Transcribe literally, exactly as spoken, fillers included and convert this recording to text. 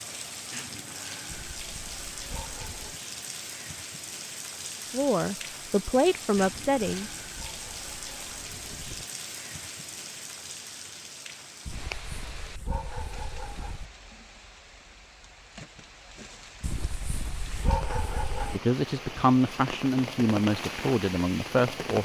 four. The plate from upsetting. Because it has become the fashion and humour most applauded among the first or